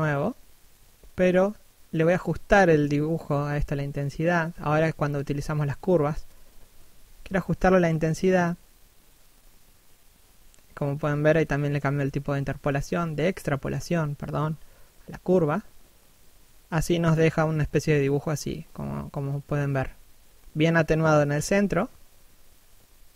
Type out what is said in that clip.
nuevo, pero le voy a ajustar el dibujo a esta, la intensidad. Ahora cuando utilizamos las curvas, quiero ajustarle la intensidad. Como pueden ver, ahí también le cambio el tipo de interpolación, de extrapolación, perdón, a la curva. Así nos deja una especie de dibujo así, como pueden ver. Bien atenuado en el centro